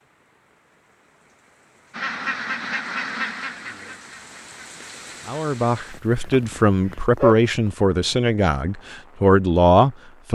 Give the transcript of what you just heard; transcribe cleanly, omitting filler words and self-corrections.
Auerbach drifted from preparation for the synagogue toward law,